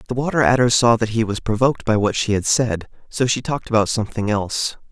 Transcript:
The Water Adder saw that he was provoked by what she had said, so she talked about something else.